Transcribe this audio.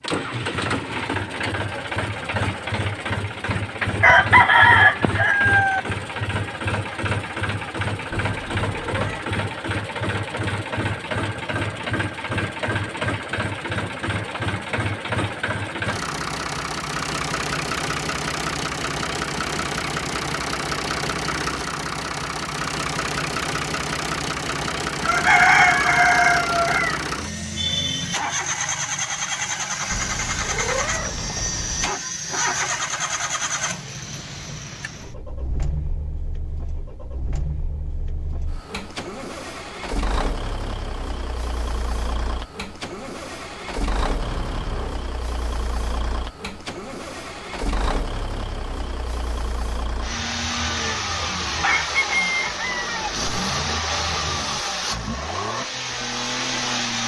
(no speech)